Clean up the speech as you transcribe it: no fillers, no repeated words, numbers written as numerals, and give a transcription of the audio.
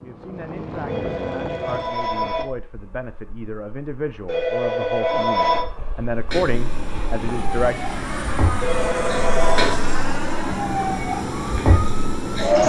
We have seen that in practice, MasterCards may be employed for the benefit either of individuals or of the whole community, and that according as it is directed.